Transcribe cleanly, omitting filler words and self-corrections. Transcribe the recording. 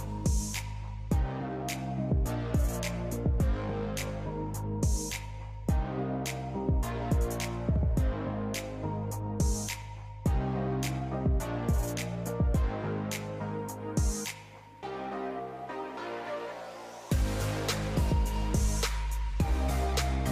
(no speech)